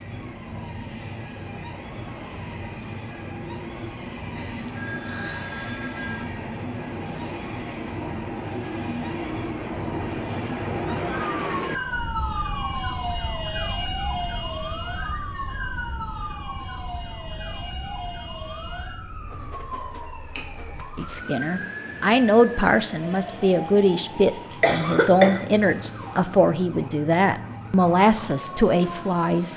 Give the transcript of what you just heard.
Skinner. I knowed Parson must be a goodish bit in his own innards afore he would do that. Molasses to a flies.